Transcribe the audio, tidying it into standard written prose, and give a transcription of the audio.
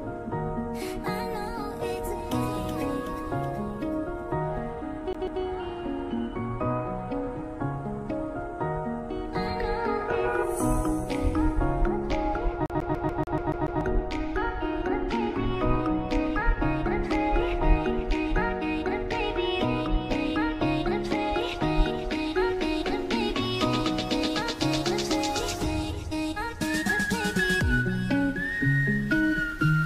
(no speech)